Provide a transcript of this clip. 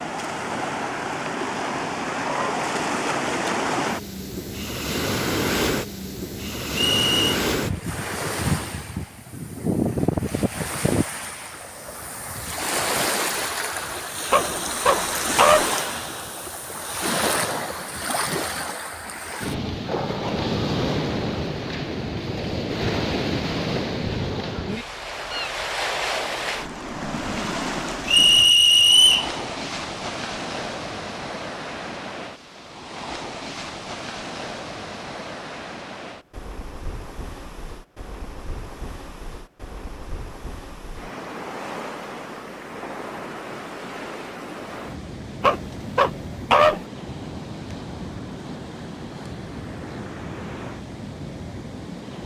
(no speech)